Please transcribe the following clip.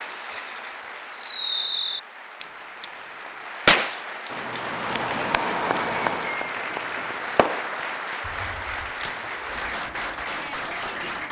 (no speech)